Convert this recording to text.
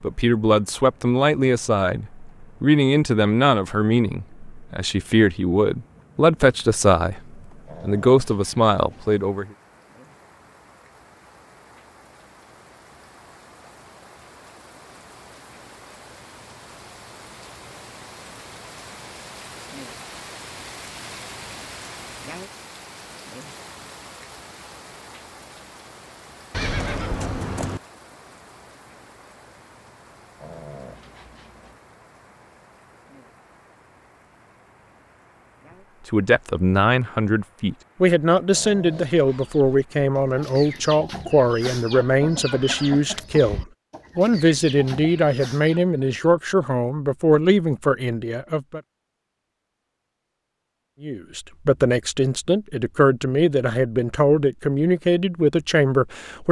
but Peter Blood swept them lightly aside, reading into them none of her meaning, as she feared he would. Blood fetched a sigh, and the ghost of a smile played over his... to a depth of 900 feet. We had not descended the hill before we came on an old chalk quarry and the remains of a disused kiln. One visit indeed I had made him in his Yorkshire home before leaving for India of but used, but the next instant it occurred to me that I had been told it communicated with a chamber where